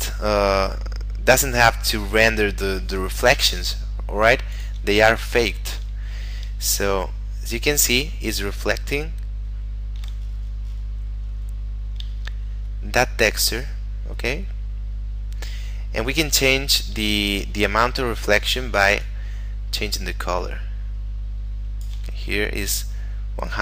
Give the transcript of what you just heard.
doesn't have to render the reflections, alright? They are faked. So as you can see, it's reflecting that texture, okay? And we can change the amount of reflection by changing the color. Here is 100.